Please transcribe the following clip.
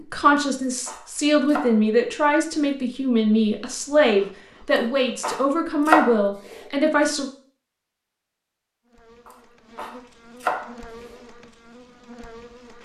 consciousness sealed within me that tries to make the human me a slave that waits to overcome my will, and if I